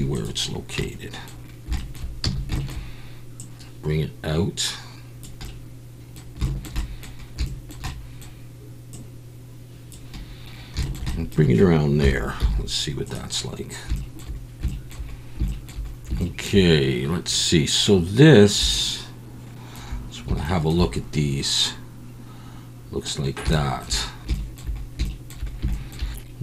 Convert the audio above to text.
where it's located. Bring it out. And bring it around there. Let's see what that's like. Okay, let's see. So this, just want to have a look at these. Looks like that.